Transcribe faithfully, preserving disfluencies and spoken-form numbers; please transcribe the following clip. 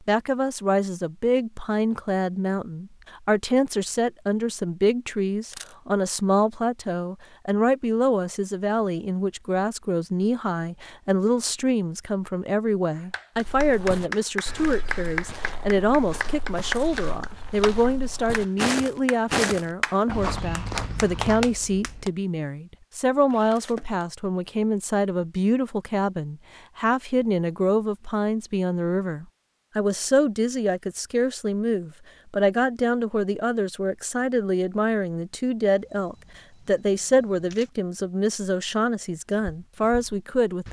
Back of us rises a big pine-clad mountain. Our tents are set under some big trees on a small plateau, and right below us is a valley in which grass grows knee-high and little streams come from every way. I fired one that Mister Stewart carries, and it almost kicked my shoulder off. They were going to start immediately after dinner on horseback for the county seat to be married. Several miles were passed when we came in sight of a beautiful cabin, half hidden in a grove of pines beyond the river. I was so dizzy I could scarcely move, but I got down to where the others were excitedly admiring the two dead elk that they said were the victims of Missus O'Shaughnessy's gun, far as we could with